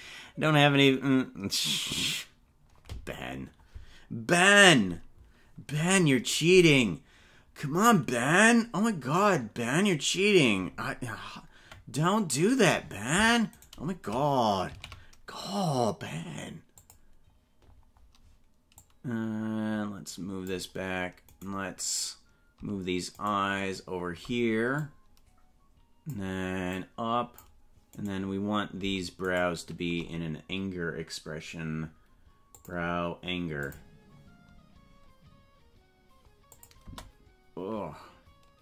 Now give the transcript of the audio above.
Don't have any... Ben, you're cheating. Come on, Ben. Oh my God, Ben, you're cheating. Don't do that, Ben. Oh my God. God, Ben. Let's move this back. Let's move these eyes over here. And then up. And then we want these brows to be in an anger expression. Brow, anger. Ugh.